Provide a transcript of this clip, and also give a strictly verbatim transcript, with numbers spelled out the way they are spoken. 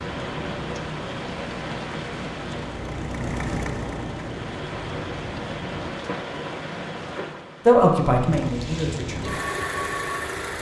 Though Occupy Command is literature.